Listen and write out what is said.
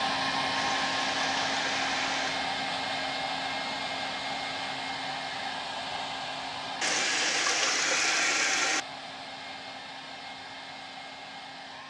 (no speech)